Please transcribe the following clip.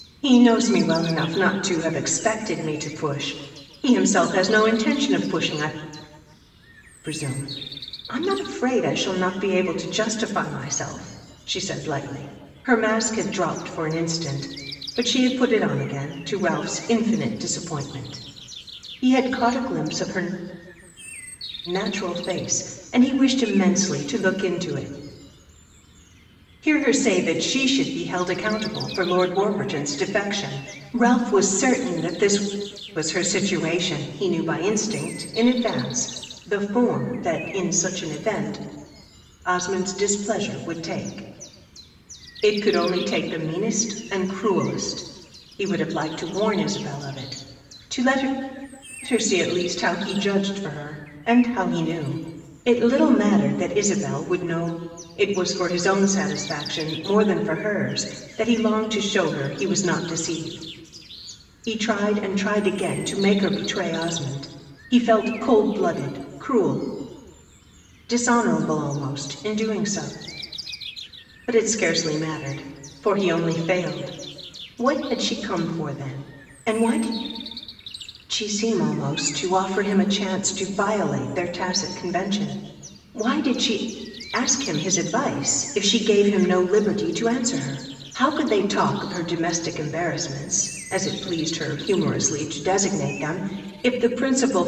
He knows me well enough not to have expected me to push. He himself has no intention of pushing, I presume. I'm not afraid I shall not be able to justify myself, she said lightly. Her mask had dropped for an instant, but she had put it on again, to Ralph's infinite disappointment. He had caught a glimpse of her natural face, and he wished immensely to look into it. Hear her say that she should be held accountable for Lord Warburton's defection. Ralph was certain that this was her situation. He knew by instinct, in advance, the form that, in such an event, Osmond's displeasure would take. It could only take the meanest and cruelest. He would have liked to warn Isabel of it, to let her see at least how he judged for her, and how he knew. It little mattered that Isabel would know it was for his own satisfaction, more than for hers, that he longed to show her he was not deceived. He tried and tried again to make her betray Osmond. He felt cold-blooded, cruel, dishonorable almost, in doing so. But it scarcely mattered, for he only failed. What had she come for then? And why did she seem almost to offer him a chance to violate their tacit convention? Why did she ask him his advice if she gave him no liberty to answer her? How could they talk of her domestic embarrassments, as it pleased her humorously to designate them, if the principal